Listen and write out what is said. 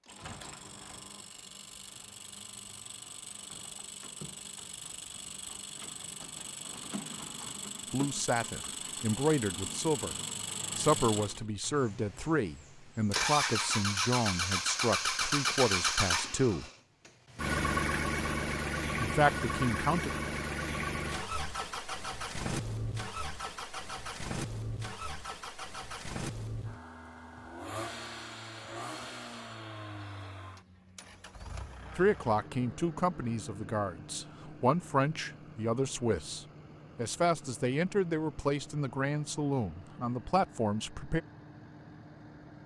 Blue satin, embroidered with silver. Supper was to be served at 3, and the clock of St. John had struck 2:15. In fact, the king counted. At 3 o'clock came 2 companies of the guards, one French, the other Swiss. As fast as they entered, they were placed in the grand saloon, on the platforms prepared.